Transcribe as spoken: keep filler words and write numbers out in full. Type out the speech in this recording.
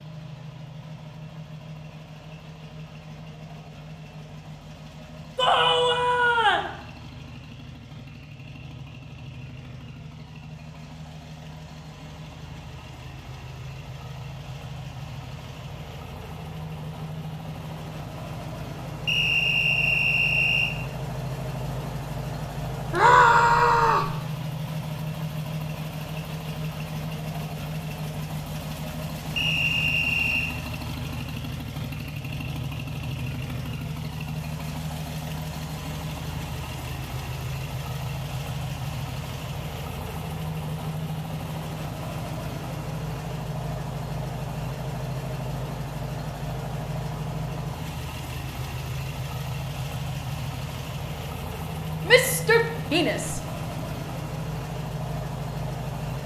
Boa! Mister Penis.